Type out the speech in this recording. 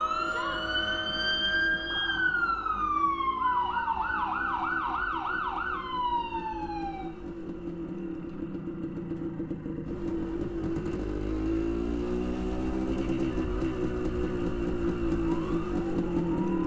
(no speech)